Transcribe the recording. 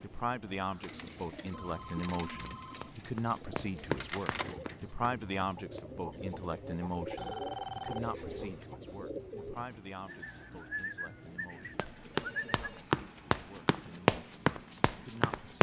Deprived of the objects of both intellect and emotion, he could not proceed to his work. Deprived of the objects of both intellect and emotion, he could not proceed to his work. Deprived of the objects of both intellect and emotion, he could not proceed to his work and emotion. He could not proceed.